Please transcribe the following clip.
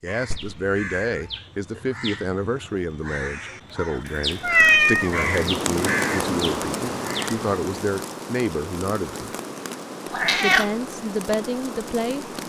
Yes, this very day is the 50th anniversary of the marriage, said old Granny, sticking her head into little people. She thought it was their neighbor who nodded to her. The dance, the bedding, the play,